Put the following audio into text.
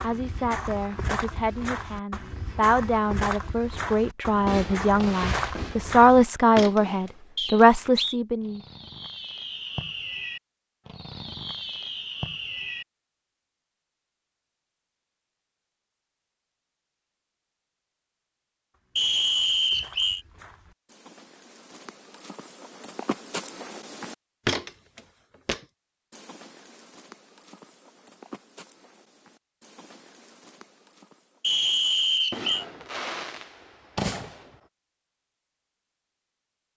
As he sat there, with his head in his hands, bowed down by the first great trial of his young life, the starless sky overhead, the restless sea beneath,